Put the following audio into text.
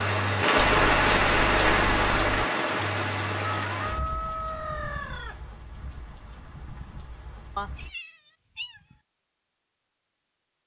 (no speech)